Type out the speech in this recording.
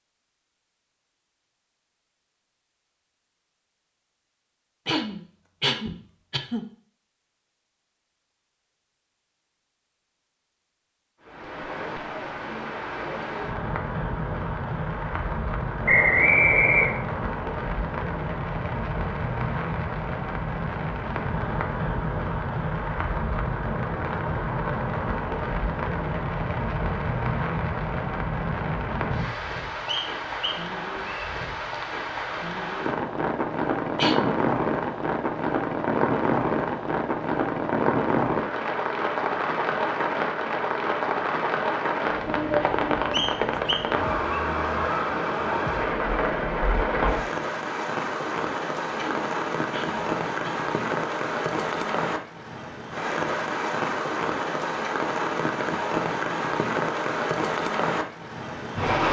(no speech)